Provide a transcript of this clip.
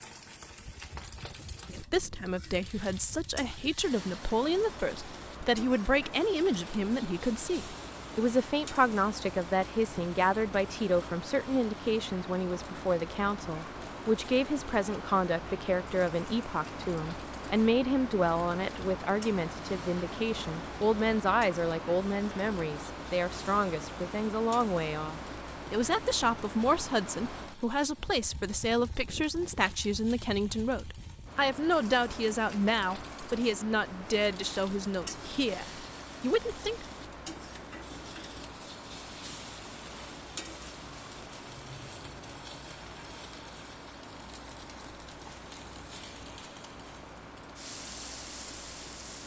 At this time of day he had such a hatred of Napoleon I that he would break any image of him that he could see. It was a faint prognostic of that hissing gathered by Tito from certain indications when he was before the council, which gave his present conduct the character of an epoch to him, and made him dwell on it with argumentative vindication. Old men's eyes are like old men's memories. They are strongest for things a long way off. It was at the shop of Morse Hudson, who has a place for the sale of pictures and statues in the Kennington Road. I have no doubt he is out now, but he has not dared to show his nose here. You wouldn't think...